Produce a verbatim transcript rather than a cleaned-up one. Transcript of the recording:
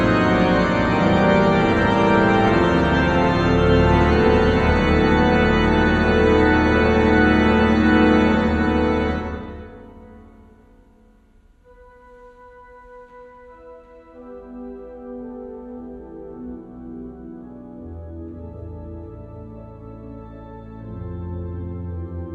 (no speech)